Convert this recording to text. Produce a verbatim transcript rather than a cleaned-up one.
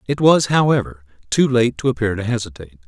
It was, however, too late to appear to hesitate.